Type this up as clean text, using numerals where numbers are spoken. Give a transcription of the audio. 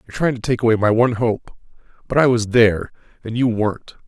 You're trying to take away my one hope. But I was there, and you weren't.